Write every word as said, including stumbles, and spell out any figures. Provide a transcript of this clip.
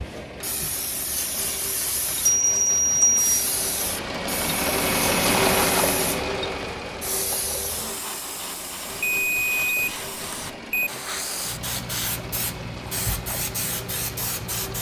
(no speech)